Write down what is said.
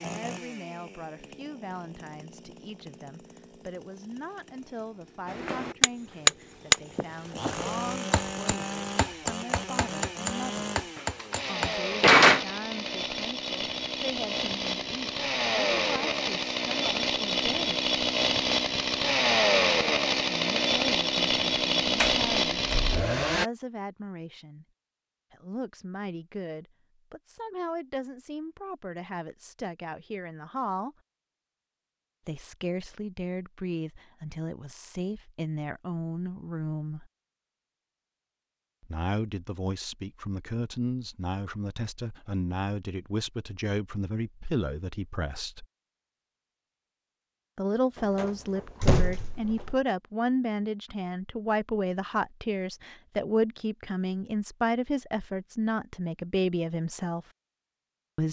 Every male brought a few valentines to each of them, but it was not until the 5 o'clock train came that they found the long letters from their father and mother. On days when John could pencil, they had something to eat. Otherwise, they starved for days. A buzz of admiration. It looks mighty good, but somehow it doesn't seem proper to have it stuck out here in the hall. They scarcely dared breathe until it was safe in their own room. Now did the voice speak from the curtains, now from the tester, and now did it whisper to Job from the very pillow that he pressed. The little fellow's lip quivered, and he put up one bandaged hand to wipe away the hot tears that would keep coming in spite of his efforts not to make a baby of himself. Was